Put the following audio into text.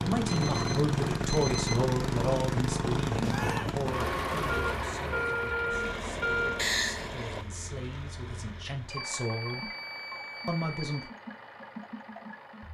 Mighty Mahmud, the victorious lord, were all misleading poor slaves with his enchanted soul on my bosom.